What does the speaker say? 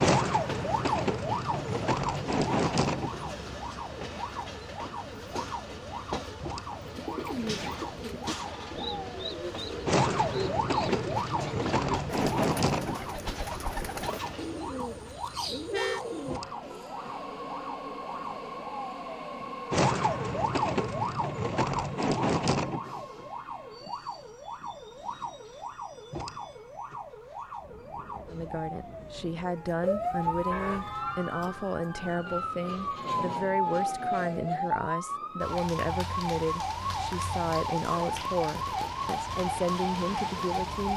Garden. She had done, unwittingly, an awful and terrible thing, the very worst crime in her eyes that woman ever committed. She saw it in all its horror, and sending him to the guillotine